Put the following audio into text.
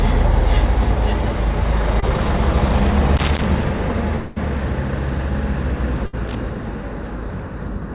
(no speech)